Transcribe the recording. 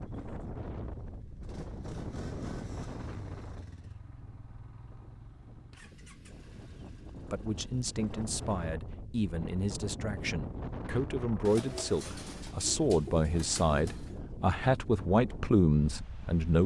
but which instinct inspired even in his distraction. Coat of embroidered silk, a sword by his side, a hat with white plumes, and no